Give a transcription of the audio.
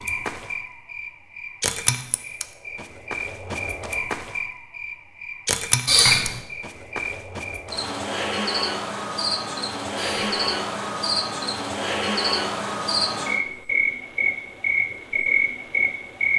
(no speech)